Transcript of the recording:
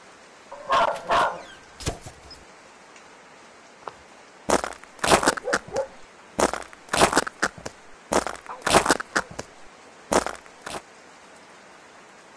(no speech)